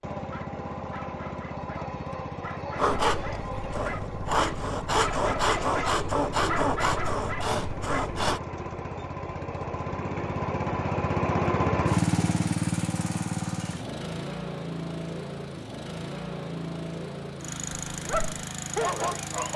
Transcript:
(no speech)